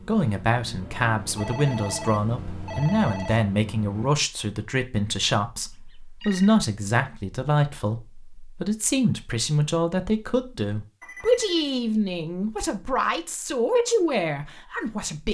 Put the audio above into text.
going about in cabs with the windows drawn up, and now and then making a rush through the drip into shops, was not exactly delightful, but it seemed pretty much all that they could do. Good evening. What a bright sword you wear, and what a big